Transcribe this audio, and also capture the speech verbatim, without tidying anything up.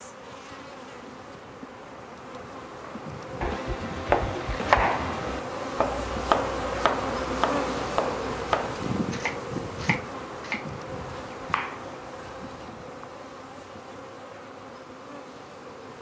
(no speech)